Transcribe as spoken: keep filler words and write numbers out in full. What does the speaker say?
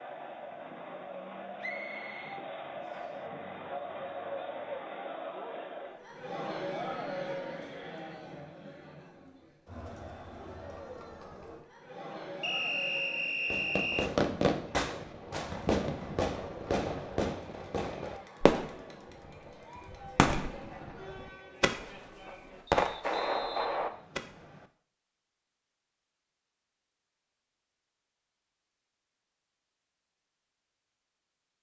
(no speech)